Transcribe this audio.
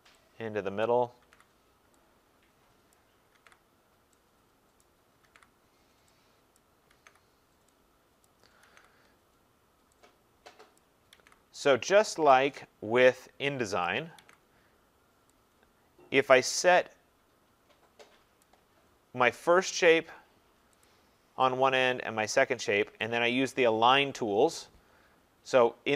into the middle. So just like with InDesign, if I set my first shape on one end and my second shape, and then I use the align tools, so